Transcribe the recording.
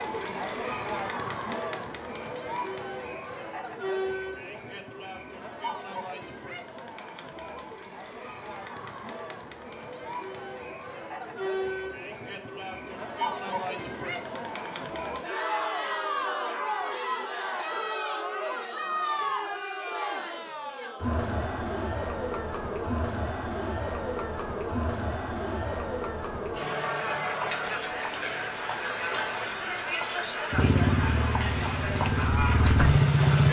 (no speech)